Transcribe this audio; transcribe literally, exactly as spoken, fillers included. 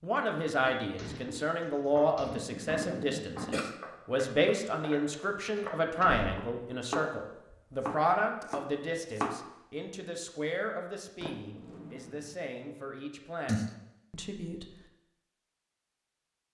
One of his ideas concerning the law of the successive distances was based on the inscription of a triangle in a circle. The product of the distance into the square of the speed is the same for each planet. Tribute.